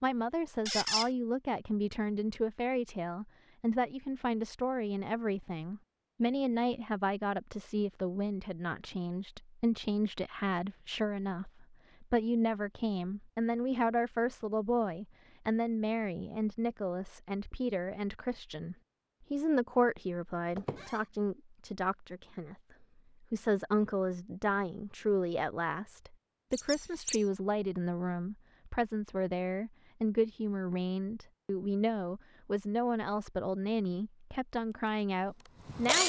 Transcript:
My mother says that all you look at can be turned into a fairy tale, and that you can find a story in everything. Many a night have I got up to see if the wind had not changed, and changed it had, sure enough. But you never came, and then we had our first little boy, and then Mary, and Nicholas, and Peter, and Christian. He's in the court, he replied, talking to Dr. Kenneth, who says Uncle is dying, truly, at last. The Christmas tree was lighted in the room, presents were there, and good humor reigned. Who we know was no one else but old Nanny, kept on crying out, "Now,